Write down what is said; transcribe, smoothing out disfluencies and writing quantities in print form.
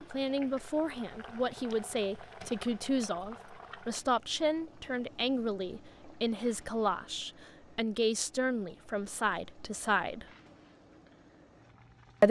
planning beforehand what he would say to Kutuzov. Rostopchin turned angrily in his kalash and gazed sternly from side to side.